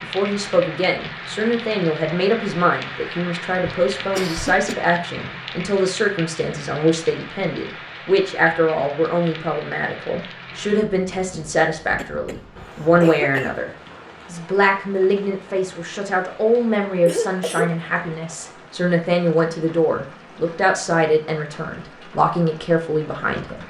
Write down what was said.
Before he spoke again, Sir Nathaniel had made up his mind that he must try to postpone decisive action until the circumstances on which they depended, which, after all, were only problematical, should have been tested satisfactorily, one way or another. His black, malignant face will shut out all memory of sunshine and happiness. Sir Nathaniel went to the door, looked outside it, and returned, locking it carefully behind him.